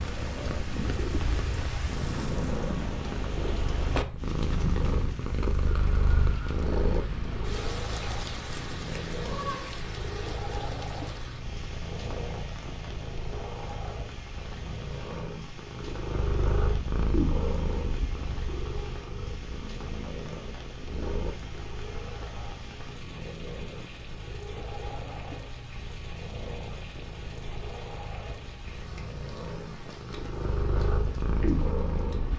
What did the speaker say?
(no speech)